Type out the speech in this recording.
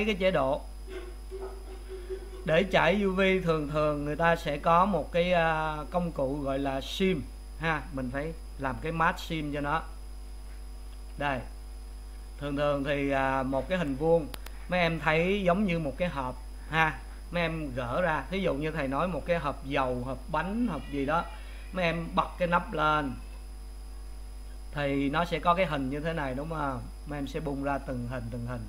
cái chế độ. Để chạy UV thường người ta sẽ có một cái công cụ gọi là sim ha, mình phải làm cái mask sim cho nó. Đây, thường thì một cái hình vuông mấy em thấy giống như một cái hộp ha, mấy em gỡ ra, thí dụ như thầy nói một cái hộp dầu, hộp bánh, hộp gì đó, mấy em bật cái nắp lên thì nó sẽ có cái hình như thế này đúng không? Mấy em sẽ bung ra từng hình